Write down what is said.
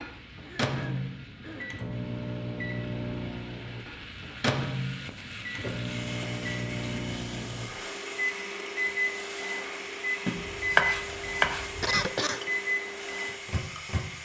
(no speech)